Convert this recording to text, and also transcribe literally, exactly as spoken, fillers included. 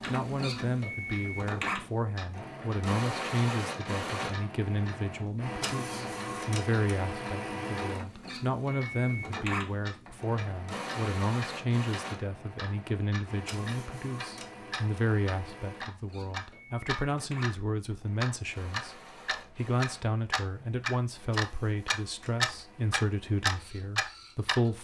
Not one of them could be aware beforehand what enormous changes the death of any given individual may produce in the very aspect of the world. Not one of them could be aware beforehand what enormous changes the death of any given individual may produce in the very aspect of the world. After pronouncing these words with immense assurance, he glanced down at her and at once fell a prey to distress, incertitude, and fear. The full